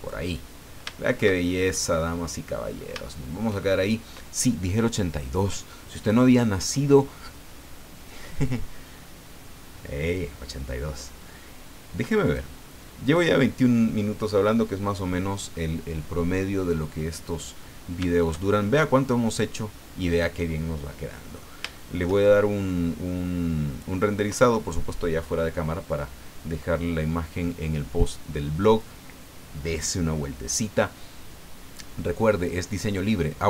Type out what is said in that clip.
por ahí. Vea qué belleza, damas y caballeros. Nos vamos a quedar ahí. Sí, dije el 82. Si usted no había nacido... 82. Déjeme ver. Llevo ya 21 minutos hablando, que es más o menos el promedio de lo que estos videos duran. Vea cuánto hemos hecho y vea qué bien nos va quedando. Le voy a dar un renderizado, por supuesto ya fuera de cámara, para dejarle la imagen en el post del blog. Dese una vueltecita. Recuerde, es diseño libre.